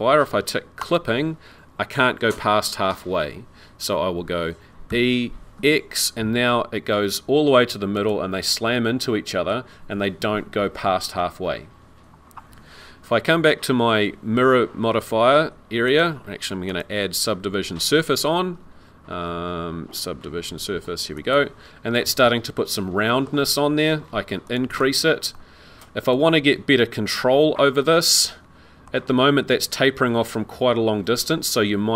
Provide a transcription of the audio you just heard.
If I tick clipping, I can't go past halfway. So I will go E, X, and now it goes all the way to the middle and they slam into each other and they don't go past halfway. If I come back to my mirror modifier area, actually I'm going to add subdivision surface on. Subdivision surface, here we go. And that's starting to put some roundness on there. I can increase it. If I want to get better control over this, at the moment that's tapering off from quite a long distance, so you might